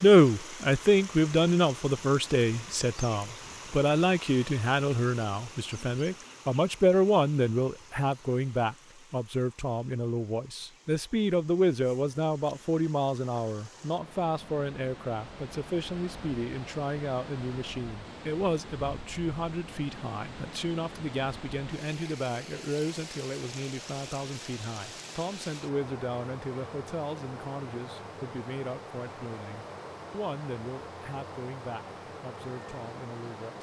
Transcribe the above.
"No, I think we've done enough for the first day," said Tom. "But I'd like you to handle her now, Mr. Fenwick. A much better one than we'll have going back," observed Tom in a low voice. The speed of the WHIZZER was now about 40 miles an hour, not fast for an aircraft, but sufficiently speedy in trying out a new machine. It was about 200 feet high, but soon after the gas began to enter the bag, it rose until it was nearly 5,000 feet high. Tom sent the WHIZZER down until the hotels and cottages could be made out quite plainly. "One that we'll have going back," observed Tom in a low voice.